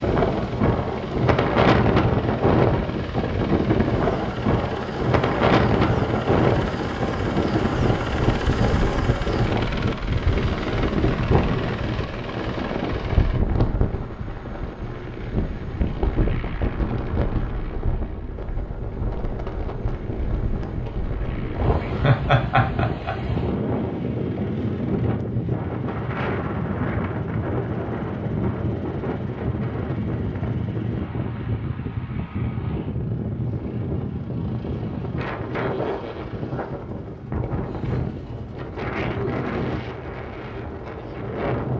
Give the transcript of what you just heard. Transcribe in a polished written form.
(no speech)